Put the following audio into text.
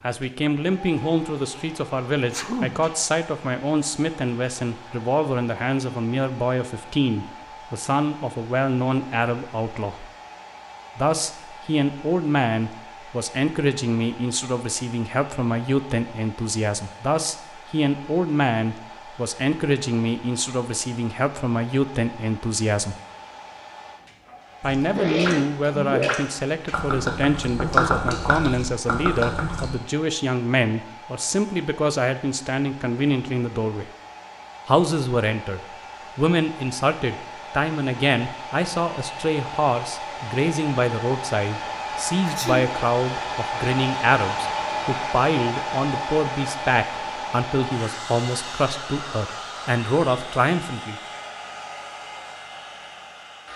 As we came limping home through the streets of our village, I caught sight of my own Smith & Wesson revolver in the hands of a mere boy of 15, the son of a well-known Arab outlaw. Thus, he, an old man, was encouraging me instead of receiving help from my youth and enthusiasm. I never knew whether I had been selected for his attention because of my prominence as a leader of the Jewish young men, or simply because I had been standing conveniently in the doorway. Houses were entered, women insulted. Time and again, I saw a stray horse grazing by the roadside, seized by a crowd of grinning Arabs who piled on the poor beast's back until he was almost crushed to earth and rode off triumphantly.